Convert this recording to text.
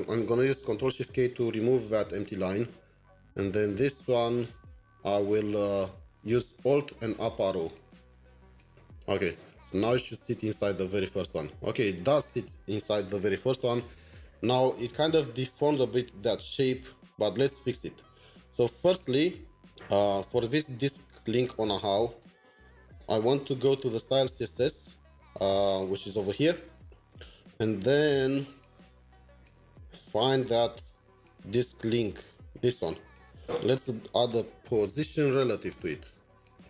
I'm gonna use Ctrl-Shift-K to remove that empty line. And then this one, I will use Alt and up arrow. Okay, so now it should sit inside the very first one. Okay, it does sit inside the very first one. Now it kind of deforms a bit that shape, but let's fix it. So firstly, for this disk link on a how, I want to go to the style CSS, which is over here, and then find that disk link, this one. Let's add a position relative to it.